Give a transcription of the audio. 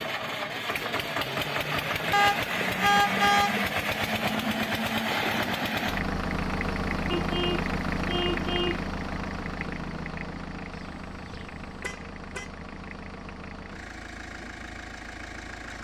(no speech)